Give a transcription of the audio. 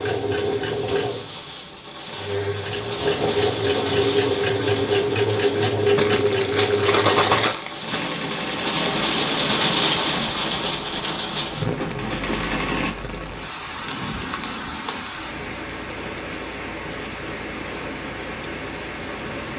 (no speech)